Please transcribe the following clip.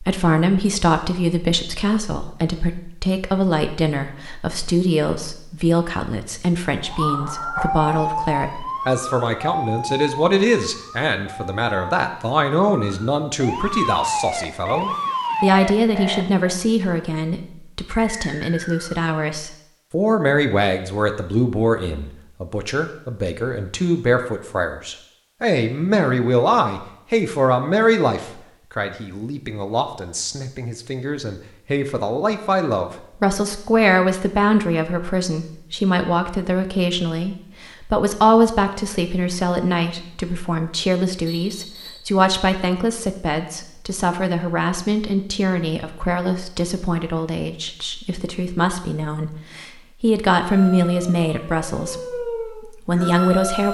At Farnham, he stopped to view the bishop's castle and to partake of a light dinner of stewed eels, veal cutlets, and French beans, with a bottle of claret. As for my countenance, it is what it is, and, for the matter of that, thine own is none too pretty, thou saucy fellow. The idea that he should never see her again depressed him in his lucid hours. 4 merry wags were at the Blue Boar Inn, a butcher, a baker, and 2 barefoot friars. "Hey, merry will I! Hey for a merry life!" cried he, leaping aloft and snapping his fingers, and "Hey for the life I love!" Russell Square was the boundary of her prison. She might walk thither occasionally, but was always back to sleep in her cell at night, to perform cheerless duties, to watch by thankless sick-beds, to suffer the harassment and tyranny of querulous, disappointed old age, if the truth must be known, he had got from Amelia's maid at Brussels. When the young widow's hair